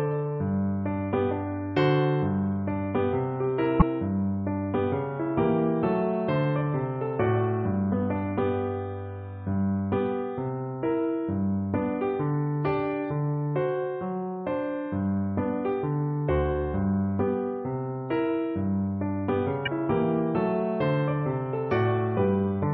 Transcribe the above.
(no speech)